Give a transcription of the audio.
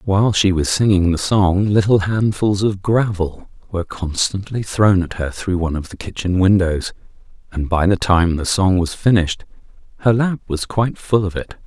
While she was singing the song, little handfuls of gravel were constantly thrown at her through one of the kitchen windows, and by the time the song was finished, her lap was quite full of it.